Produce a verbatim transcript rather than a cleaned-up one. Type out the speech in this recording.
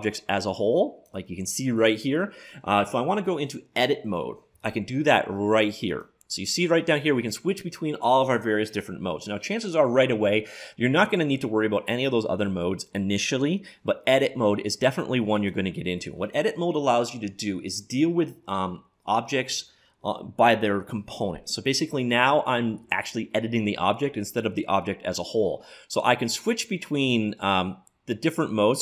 objects as a whole, like you can see right here. Uh, if I want to go into edit mode, I can do that right here. So you see right down here, we can switch between all of our various different modes. Now, chances are right away, you're not going to need to worry about any of those other modes initially, but edit mode is definitely one you're going to get into. What edit mode allows you to do is deal with um, objects Uh, by their components. So basically now I'm actually editing the object instead of the object as a whole. So I can switch between um, the different modes.